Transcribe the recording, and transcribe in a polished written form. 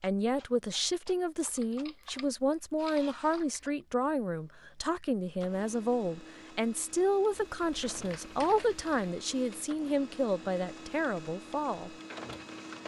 And yet, with a shifting of the scene, she was once more in the Harley Street drawing room, talking to him as of old, and still with a consciousness all the time that she had seen him killed by that terrible fall.